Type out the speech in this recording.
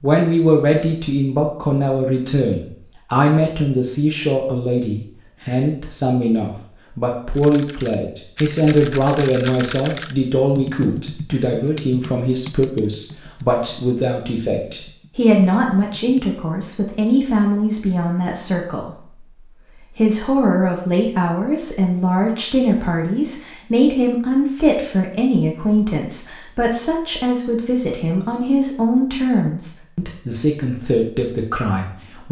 When we were ready to embark on our return, I met on the seashore a lady, handsome enough, but poorly clad. His younger brother and myself did all we could to divert him from his purpose, but without effect. He had not much intercourse with any families beyond that circle. His horror of late hours and large dinner parties made him unfit for any acquaintance, but such as would visit him on his own terms. The second third of the crime